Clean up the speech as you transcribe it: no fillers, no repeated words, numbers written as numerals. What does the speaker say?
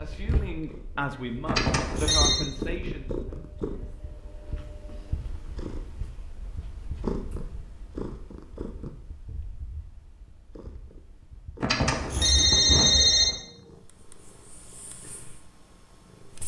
Assuming, as we must, that our sensations...